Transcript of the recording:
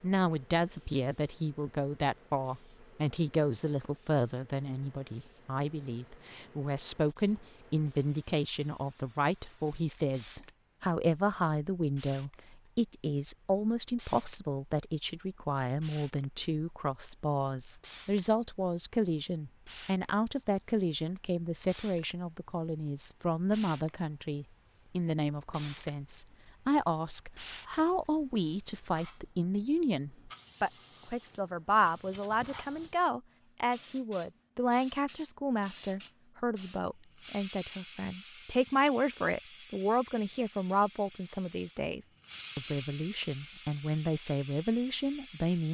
Now it does appear that he will go that far, and he goes a little further than anybody, I believe, who has spoken in vindication of the right, for he says, however high the window, it is almost impossible that it should require more than 2 crossbars. The result was collision, and out of that collision came the separation of the colonies from the mother country in the name of common sense. I ask, how are we to fight in the Union? But Quicksilver Bob was allowed to come and go as he would. The Lancaster schoolmaster heard of the boat and said to a friend, "Take my word for it, the world's going to hear from Rob Fulton some of these days." Revolution, and when they say revolution, they mean